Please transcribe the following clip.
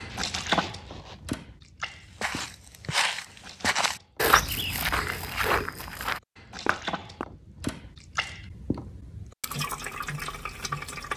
(no speech)